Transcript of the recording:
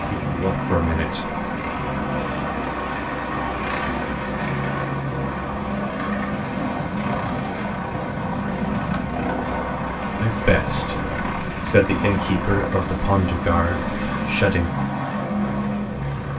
Look for a minute. "At best," said the innkeeper of the ponder guard, shutting.